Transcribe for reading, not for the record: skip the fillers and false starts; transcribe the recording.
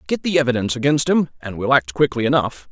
Get the evidence against him, and we'll act quickly enough.